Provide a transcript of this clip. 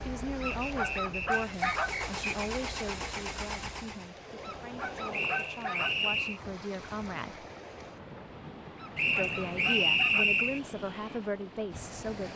She was nearly always there before him, and she always showed that she was glad to see him, with the frank joy of a child watching for a dear comrade. Broke the idea when a glimpse of her half-averted face sobered